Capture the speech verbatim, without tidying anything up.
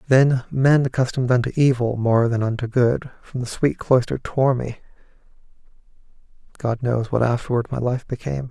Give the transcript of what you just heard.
Then men accustomed unto evil more than unto good, from the sweet cloister tore me. God knows what afterward my life became.